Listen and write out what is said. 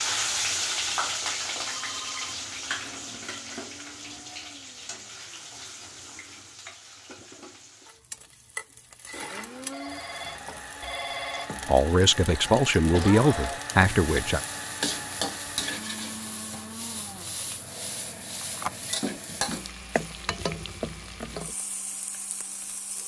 All risk of expulsion will be over, after which